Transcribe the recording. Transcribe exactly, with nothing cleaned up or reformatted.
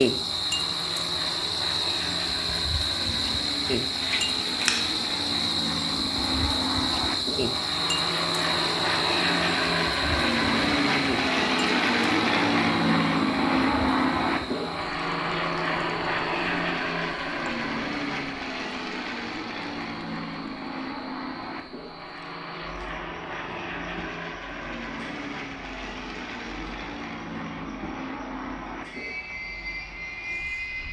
Oke. Oke. Oke.